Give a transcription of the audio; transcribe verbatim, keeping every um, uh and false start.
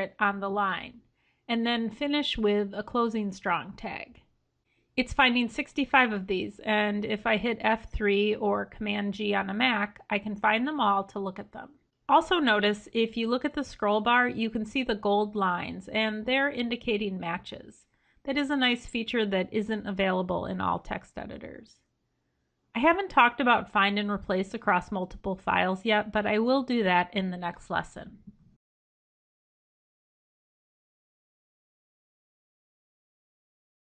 on the line, and then finish with a closing strong tag. It's finding sixty-five of these, and if I hit F three or Command G on a Mac, I can find them all to look at them. Also notice, if you look at the scroll bar, you can see the gold lines, and they're indicating matches. That is a nice feature that isn't available in all text editors. I haven't talked about find and replace across multiple files yet, but I will do that in the next lesson.